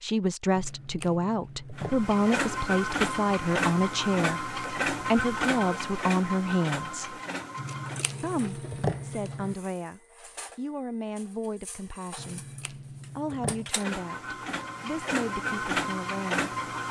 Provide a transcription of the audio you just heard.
She was dressed to go out. Her bonnet was placed beside her on a chair, and her gloves were on her hands. "Come," said Andrea. "You are a man void of compassion. I'll have you turned out." This made the people turn around.